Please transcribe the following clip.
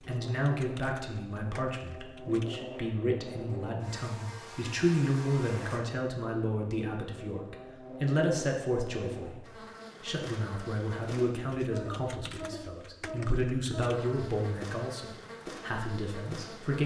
And now give back to me my parchment, which, being writ in the Latin tongue, is truly no more than a cartel to my lord the Abbot of York, and let us set forth joyfully. Shut your mouth, or I will have you accounted as accomplice with these fellows, and put a noose about your bold neck also. Half in defense, forget